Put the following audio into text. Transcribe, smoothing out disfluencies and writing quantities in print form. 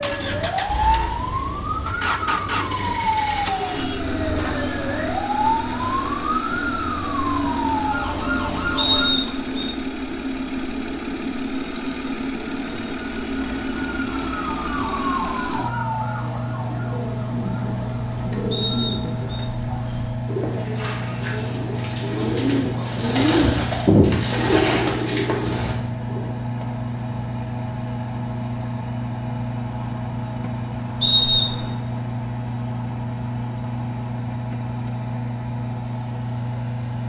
(no speech)